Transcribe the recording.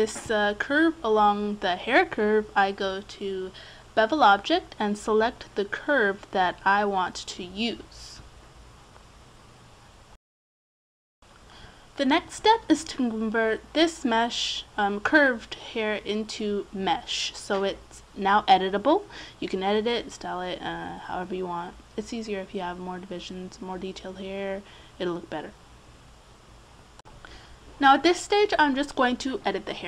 This curve along the hair curve, I go to Bevel Object and select the curve that I want to use. The next step is to convert this mesh curved hair into mesh, so it's now editable. You can edit it, style it however you want. It's easier if you have more divisions, more detailed hair, it'll look better. Now at this stage I'm just going to edit the hair.